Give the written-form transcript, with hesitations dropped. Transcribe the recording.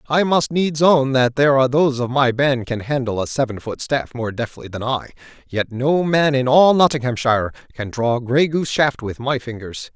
I must needs own that there are those of my band can handle a 7-foot staff more deftly than I, yet no man in all Nottinghamshire can draw a grey goose shaft with my fingers.